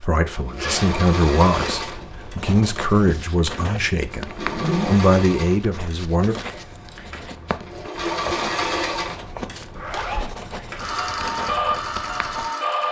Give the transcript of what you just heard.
Frightful as this encounter was, the king's courage was unshaken, and by the aid of his wonderful